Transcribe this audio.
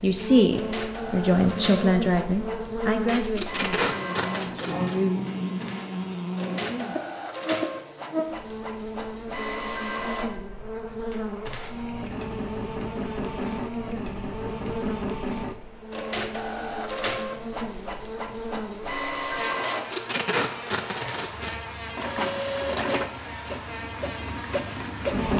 You see, rejoined Chauvelin dryly, I graduated from the